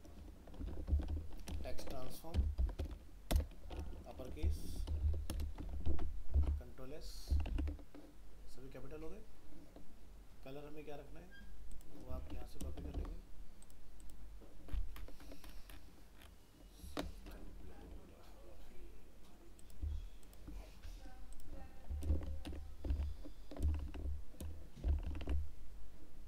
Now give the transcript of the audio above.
text transform, uppercase, Control S, सभी capital हो गए। कलर हमें क्या रखना है वो आप यहाँ से कॉपी कर लेंगे।